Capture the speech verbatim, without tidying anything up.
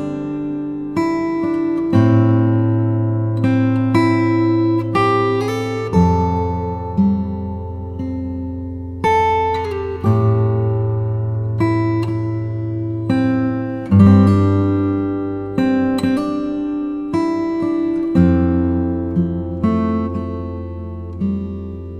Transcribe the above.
(no speech)